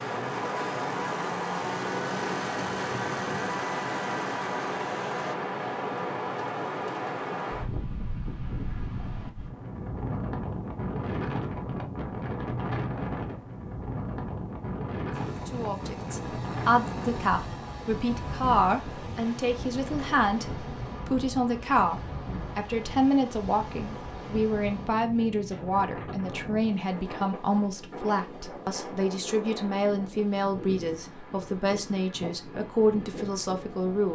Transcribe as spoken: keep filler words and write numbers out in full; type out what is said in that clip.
Two objects. Add the cap. Repeat car and take his little hand, put it on the car. After ten minutes of walking, we were in five meters of water and the terrain had become almost flat. Thus, they distribute male and female breeders of the best natures according to philosophical rules.